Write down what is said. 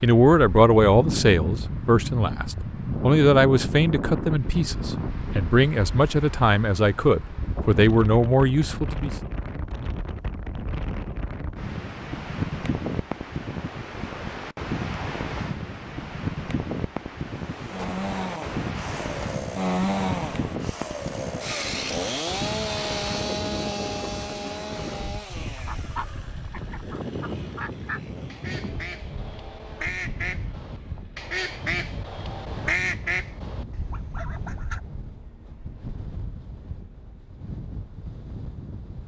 In a word, I brought away all the sails, first and last, only that I was fain to cut them in pieces, and bring as much at a time as I could, for they were no more useful to be seen.